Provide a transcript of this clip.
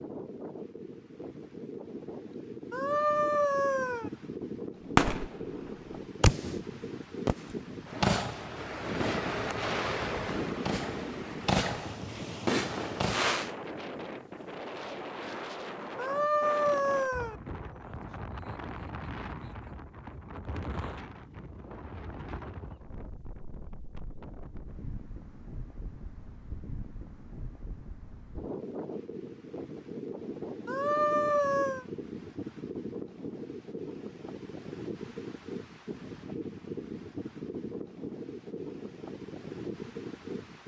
(no speech)